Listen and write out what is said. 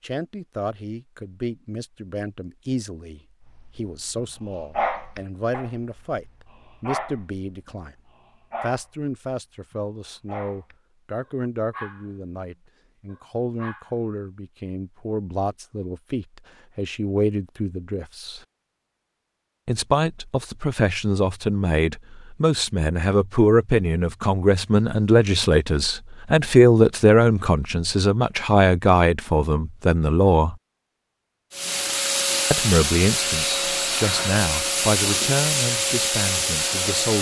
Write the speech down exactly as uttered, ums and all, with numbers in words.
Champy thought he could beat Mister Bantam easily. He was so small, and invited him to fight. Mister B declined. Faster and faster fell the snow, darker and darker grew the night, and colder and colder became poor Blot's little feet as she waded through the drifts. In spite of the professions often made, most men have a poor opinion of congressmen and legislators, and feel that their own conscience is a much higher guide for them than the law. Admirably instanced just now by the return and disbandment of the soldiers